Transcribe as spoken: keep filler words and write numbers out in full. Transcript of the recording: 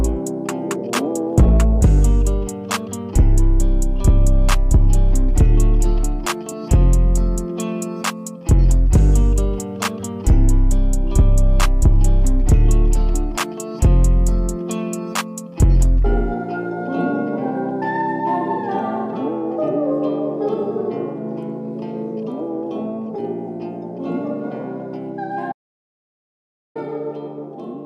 (no speech)